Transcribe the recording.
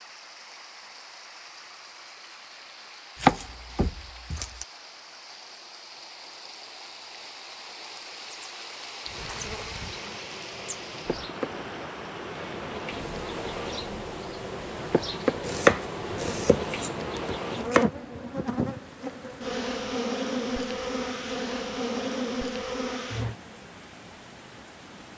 (no speech)